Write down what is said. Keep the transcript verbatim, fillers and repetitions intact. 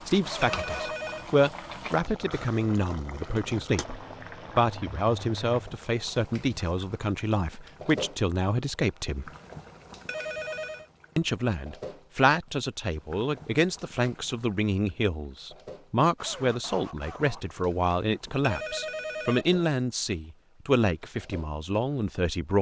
Steve's faculties were rapidly becoming numb with approaching sleep, but he roused himself to face certain details of the country life, which till now had escaped him. An inch of land, flat as a table against the flanks of the ringing hills, marks where the Salt Lake rested for a while in its collapse from an inland sea to a lake fifty miles long and thirty broad.